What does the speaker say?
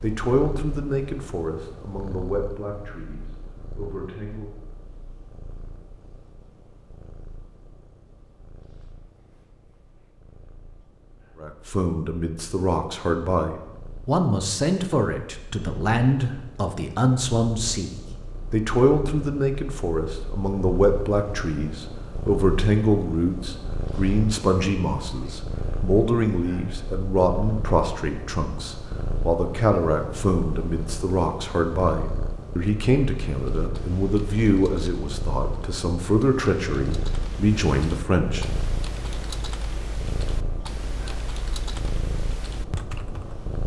They toiled through the naked forest among the wet black trees over tangled. Foamed amidst the rocks hard by. One must send for it to the land of the unswum sea. They toiled through the naked forest among the wet black trees, over tangled roots, green spongy mosses, moldering leaves, and rotten prostrate trunks, while the cataract foamed amidst the rocks hard by. He came to Canada, and with a view, as it was thought, to some further treachery, rejoined the French.